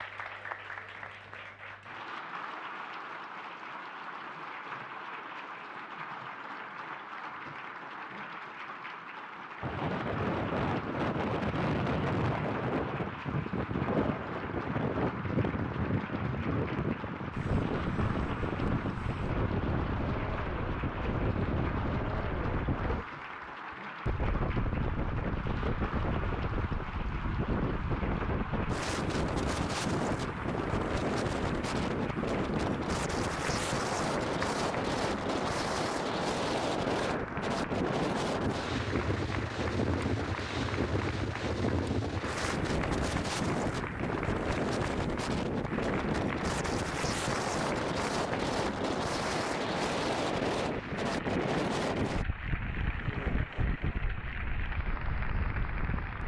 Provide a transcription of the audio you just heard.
(no speech)